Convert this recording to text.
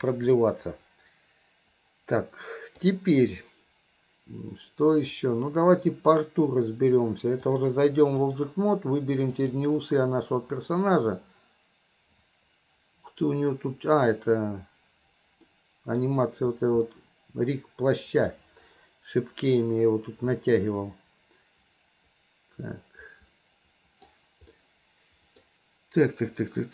продлеваться. Так, теперь, что еще? Ну, давайте по рту разберемся. Это уже зайдем в Object Mode, выберем теперь не усы, а нашего персонажа. Кто у него тут? А, это анимация вот эта вот рик плаща. Шипками я его тут натягивал. Так. Так.